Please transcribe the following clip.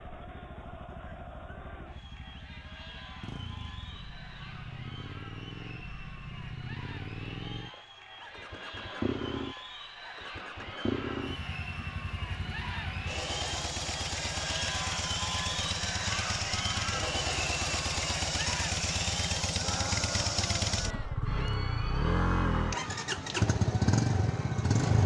(no speech)